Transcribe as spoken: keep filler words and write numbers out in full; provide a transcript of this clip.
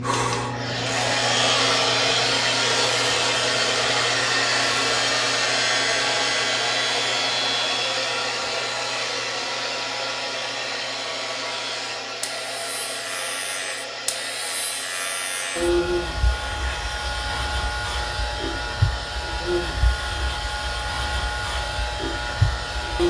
(no speech)